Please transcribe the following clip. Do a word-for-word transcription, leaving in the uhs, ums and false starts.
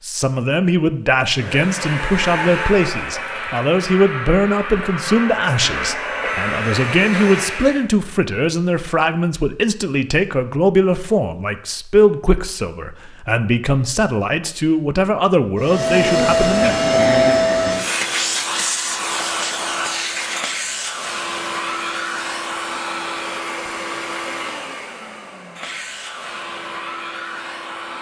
Some of them he would dash against and push out of their places, others he would burn up and consume to ashes, and others again he would split into fritters, and their fragments would instantly take a globular form like spilled quicksilver, and become satellites to whatever other worlds they should happen to meet.